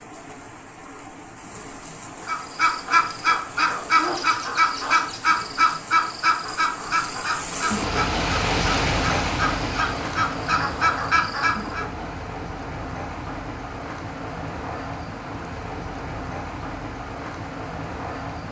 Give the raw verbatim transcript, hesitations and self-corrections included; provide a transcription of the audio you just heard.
(no speech)